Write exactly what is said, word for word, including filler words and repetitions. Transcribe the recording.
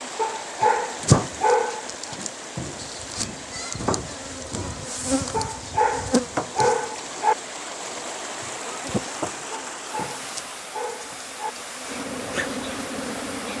(no speech)